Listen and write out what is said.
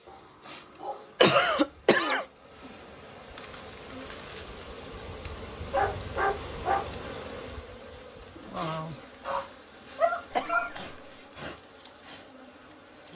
Wow.